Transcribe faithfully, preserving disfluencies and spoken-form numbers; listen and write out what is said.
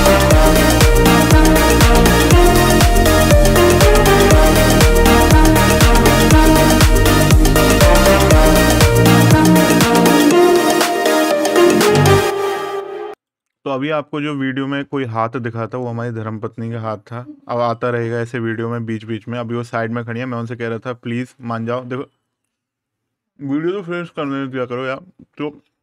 तो अभी आपको जो वीडियो में कोई हाथ दिखा था वो हमारी धर्मपत्नी का हाथ था। अब आता रहेगा ऐसे वीडियो में बीच बीच में। अभी वो साइड में खड़ी है, मैं उनसे कह रहा था प्लीज़ मान जाओ। देखो वीडियो तो फिनिश करने दिया करो यार। तो